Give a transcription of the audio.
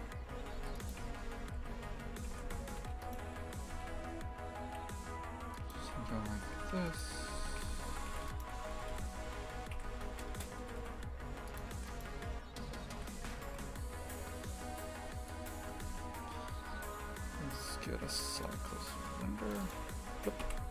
Something like this. Let's get a cyclist render. Yep.